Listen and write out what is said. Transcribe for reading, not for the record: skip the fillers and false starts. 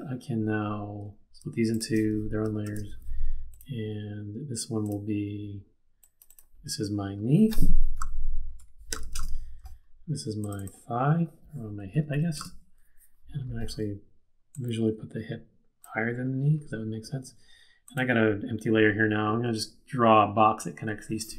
I can now split these into their own layers. And this one will be, this is my knee. This is my thigh, or my hip, I guess. And I'm gonna actually visually put the hip higher than the knee, because that would make sense. And I got an empty layer here now. I'm gonna just draw a box that connects these two.